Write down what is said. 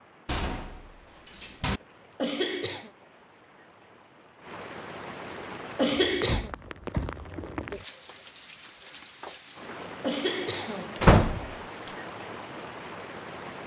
(no speech)